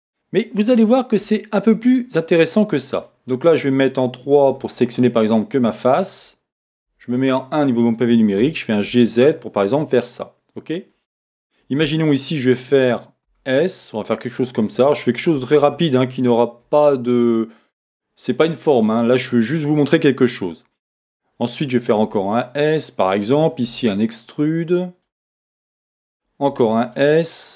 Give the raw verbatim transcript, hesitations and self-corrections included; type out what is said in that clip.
Mais vous allez voir que c'est un peu plus intéressant que ça. Donc là, je vais me mettre en trois pour sélectionner par exemple que ma face. Je me mets en un niveau de mon pavé numérique. Je fais un G Z pour par exemple faire ça. Ok ? Imaginons ici, je vais faire S. On va faire quelque chose comme ça. Je fais quelque chose de très rapide hein, qui n'aura pas de... C'est pas une forme. Hein. Là, je veux juste vous montrer quelque chose. Ensuite, je vais faire encore un S par exemple. Ici, un extrude. Encore un S.